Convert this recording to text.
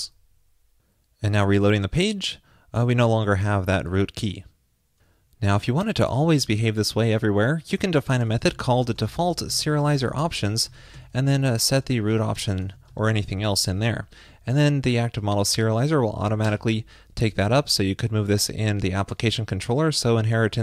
And now reloading the page, we no longer have that root key. Now if you want it to always behave this way everywhere, you can define a method called default serializer options, and then set the root option or anything else in there. And then the active model serializer will automatically take that up, so you could move this in the application controller, so inheritance